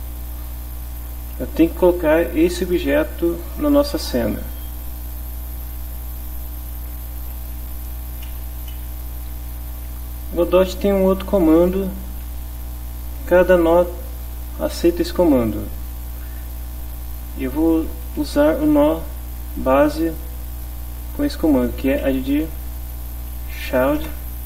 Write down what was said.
Eu tenho que colocar esse objeto na nossa cena. O Godot tem um outro comando, cada nó aceita esse comando. Eu vou usar o nó base com esse comando, que é add child